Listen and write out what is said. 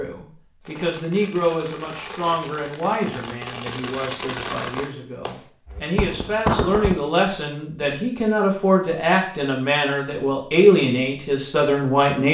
true, because the Negro is a much stronger and wiser man than he was 35 years ago, and he is fast learning the lesson that he cannot afford to act in a manner that will alienate his Southern white neighbors.